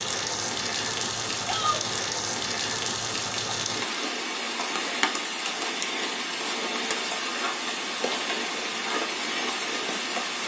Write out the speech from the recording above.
(no speech)